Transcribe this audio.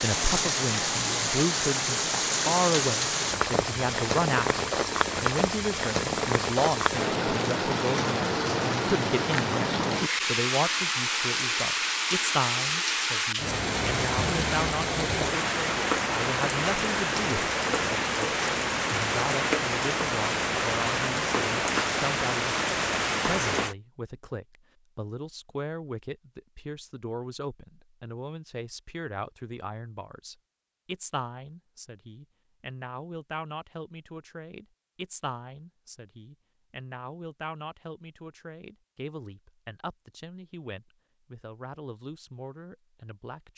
Then a puff of wind came and blew Ferguson far away, so that he had to run after it, and when he returned and his log came to the dreadful golden ladder, he couldn't get anywhere at all, so they watched the goose till it was dark. "It's thine," said he, "and now wilt thou not take the fish?" "I will have nothing to do with it," said the Fish, and he got up from the bit of rock whereon he was sitting, and jumped out of the hole. Presently, with a click, a little square wicket that pierced the door was opened, and a woman's face peered out through the iron bars. "It's thine," said he, "and now wilt thou not help me to a trade?" "It's thine," said he, "and now wilt thou not help me to a trade?" Gave a leap, and up the chimney he went, with a rattle of loose mortar and a black